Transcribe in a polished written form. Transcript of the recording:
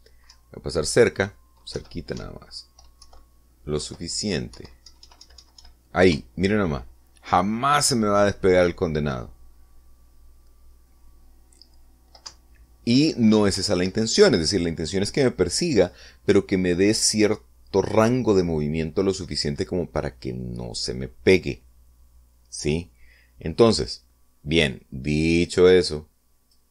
Voy a pasar cerquita nada más. Lo suficiente. Ahí, miren nomás. Jamás se me va a despegar el condenado. Y no es esa la intención. Es decir, la intención es que me persiga, pero que me dé cierto rango de movimiento lo suficiente como para que no se me pegue. ¿Sí? Entonces, bien, dicho eso,